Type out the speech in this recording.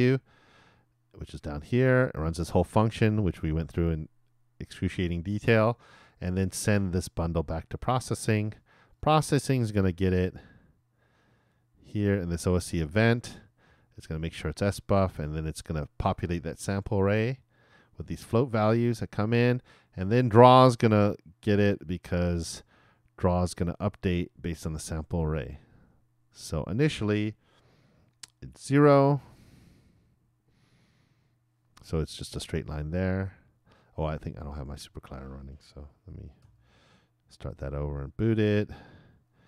which is down here. It runs this whole function, which we went through in excruciating detail, and then send this bundle back to processing. Processing is going to get it here in this OSC event. It's going to make sure it's SBUF, and then it's going to populate that sample array with these float values that come in, and then draw is going to get it because draw is going to update based on the sample array. So initially it's 0. So it's just a straight line there. Oh, I think I don't have my SuperClient running, so let me start that over and boot it.